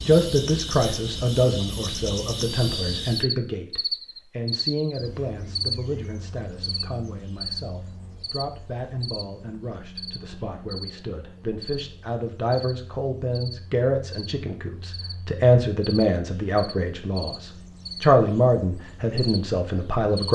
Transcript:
Just at this crisis, a dozen or so of the Templars entered the gate, and seeing at a glance the belligerent status of Conway and myself, dropped bat and ball and rushed to the spot where we stood, been fished out of divers coal bins, garrets, and chicken coops to answer the demands of the outraged laws. Charlie Marden had hidden himself in a pile of